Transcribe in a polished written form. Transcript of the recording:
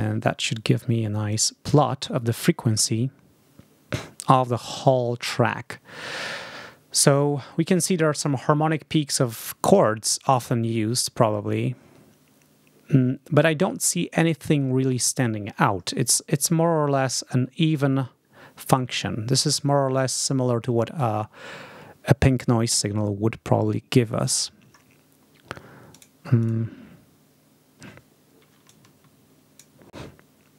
And that should give me a nice plot of the frequency of the whole track. So we can see there are some harmonic peaks of chords often used, probably. But I don't see anything really standing out. It's more or less an even function. This is more or less similar to what a pink noise signal would probably give us.